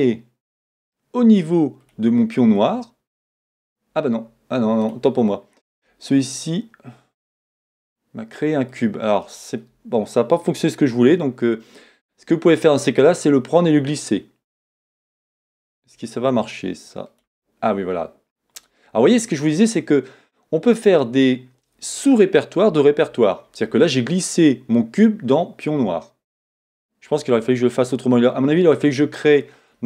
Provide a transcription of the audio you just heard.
Et au niveau de mon pion noir, ah bah non, autant pour moi. Celui-ci m'a créé un cube. Alors, bon, ça n'a pas fonctionné ce que je voulais, donc ce que vous pouvez faire dans ces cas-là, c'est le prendre et le glisser. Est-ce que ça va marcher, ça? Ah oui, voilà. Alors, vous voyez, ce que je vous disais, c'est que on peut faire des sous-répertoires de répertoires. C'est-à-dire que là, j'ai glissé mon cube dans pion noir. Je pense qu'il aurait fallu que je le fasse autrement. À mon avis, il aurait fallu que je crée